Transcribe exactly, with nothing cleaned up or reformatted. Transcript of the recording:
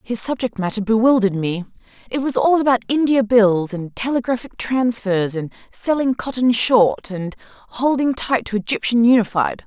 His subject matter bewildered me. It was all about India bills and telegraphic transfers and selling cotton short and holding tight to Egyptian Unified.